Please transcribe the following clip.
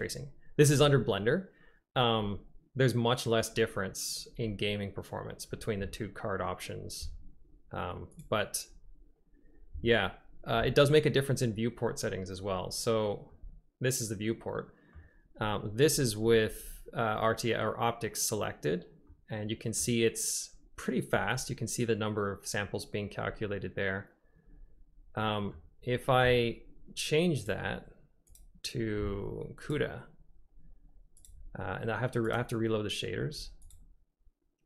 tracing. This is under Blender. There's much less difference in gaming performance between the two card options. But yeah, it does make a difference in viewport settings as well. So this is the viewport. This is with RTX or optics selected, and you can see it's pretty fast. You can see the number of samples being calculated there. If I change that to CUDA, and I have to reload the shaders.